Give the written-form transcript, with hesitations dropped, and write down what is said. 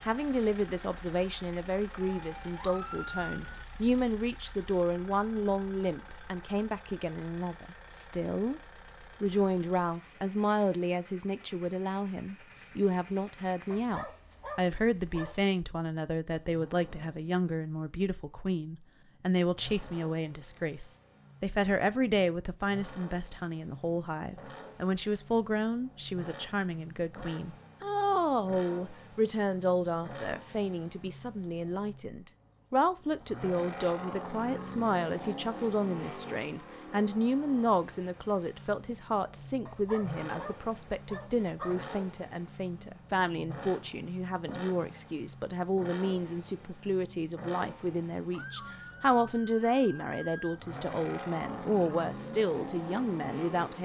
Having delivered this observation in a very grievous and doleful tone, Newman reached the door in one long limp and came back again in another. "Still?" rejoined Ralph, as mildly as his nature would allow him. "You have not heard me out." "I have heard the bees saying to one another that they would like to have a younger and more beautiful queen, and they will chase me away in disgrace. They fed her every day with the finest and best honey in the whole hive, and when she was full grown, she was a charming and good queen." "Oh!" returned old Arthur, feigning to be suddenly enlightened. Ralph looked at the old dog with a quiet smile as he chuckled on in this strain, and Newman Noggs in the closet felt his heart sink within him as the prospect of dinner grew fainter and fainter. Family and fortune, who haven't your excuse, but have all the means and superfluities of life within their reach, how often do they marry their daughters to old men, or worse still, to young men without